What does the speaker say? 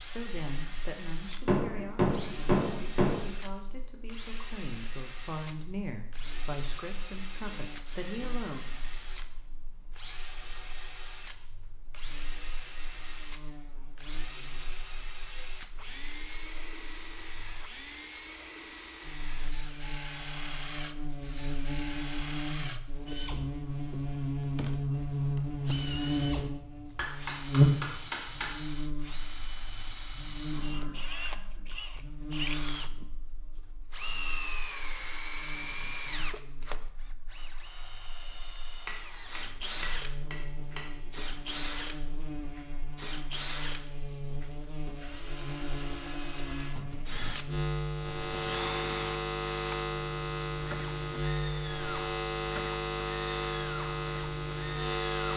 So then, that none should carry off his son, he caused it to be proclaimed both far and near, by scrip and trumpet, that he alone